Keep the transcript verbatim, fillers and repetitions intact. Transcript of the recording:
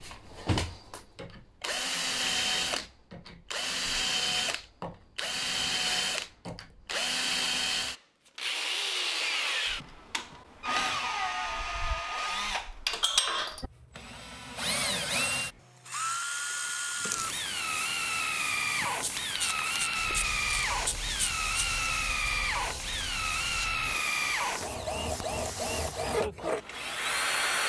Go for it.